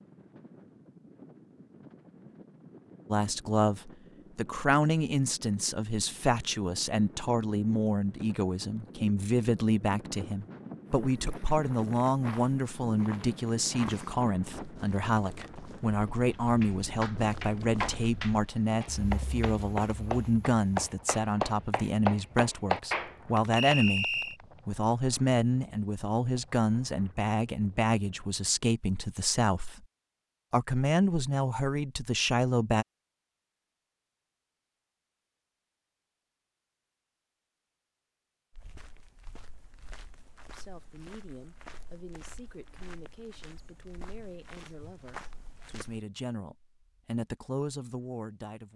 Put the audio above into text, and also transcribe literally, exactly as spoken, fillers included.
Last glove, the crowning instance of his fatuous and tardily mourned egoism, came vividly back to him. But we took part in the long, wonderful, and ridiculous siege of Corinth under Halleck, when our great army was held back by red tape, martinets, and the fear of a lot of wooden guns that sat on top of the enemy's breastworks, while that enemy, with all his men and with all his guns and bag and baggage, was escaping to the south. Our command was now hurried to the Shiloh battle. The medium of any secret communications between Mary and her lover, was made a general, and at the close of the war died of